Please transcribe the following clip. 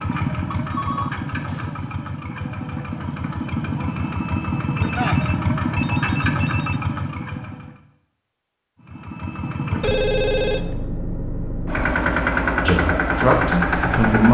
Dropped upon the